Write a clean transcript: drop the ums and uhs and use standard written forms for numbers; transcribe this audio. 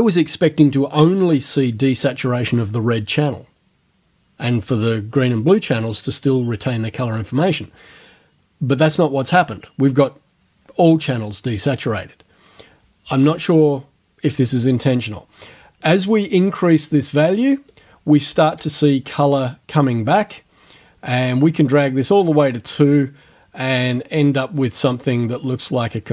I was expecting to only see desaturation of the red channel and for the green and blue channels to still retain their colour information. But that's not what's happened. We've got all channels desaturated. I'm not sure if this is intentional. As we increase this value, we start to see colour coming back, and we can drag this all the way to 2 and end up with something that looks like a